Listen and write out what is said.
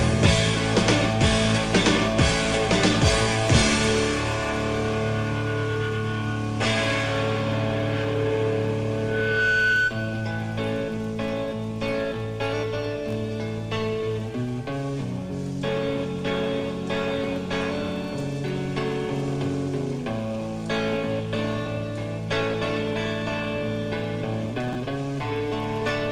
(no speech)